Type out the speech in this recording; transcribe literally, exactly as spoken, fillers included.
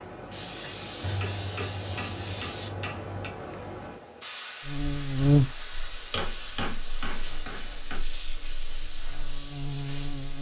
(no speech)